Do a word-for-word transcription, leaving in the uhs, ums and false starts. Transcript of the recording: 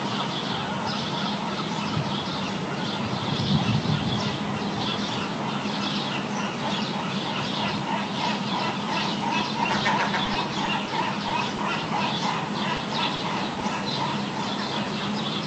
(no speech)